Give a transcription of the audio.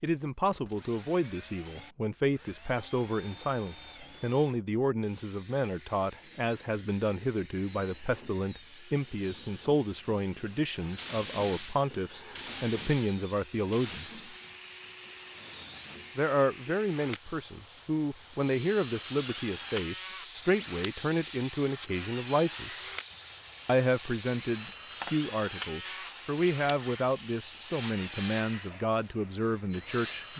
It is impossible to avoid this evil when faith is passed over in silence, and only the ordinances of men are taught, as has been done hitherto by the pestilent, impious, and soul-destroying traditions of our pontiffs and opinions of our theologians. There are very many persons who, when they hear of this liberty of faith, straightway turn it into an occasion of license. I have presented few articles, for we have without this so many commands of God to observe in the Church